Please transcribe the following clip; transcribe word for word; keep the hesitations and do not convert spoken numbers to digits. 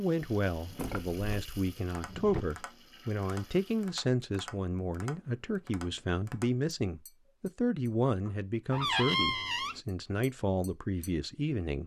Went well until the last week in October, when on taking the census one morning, a turkey was found to be missing. The thirty-one had become thirty since nightfall the previous evening,